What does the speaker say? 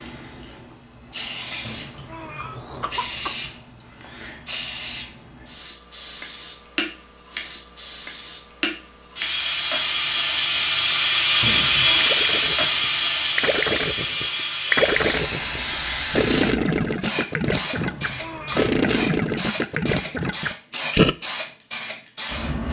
(no speech)